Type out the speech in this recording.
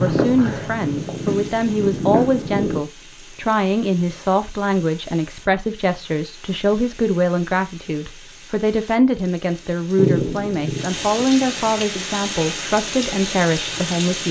were soon his friends, for with them he was always gentle, trying in his soft language and expressive gestures to show his goodwill and gratitude, for they defended him against their ruder playmates and following their father's example trusted and cherished the homeless youth.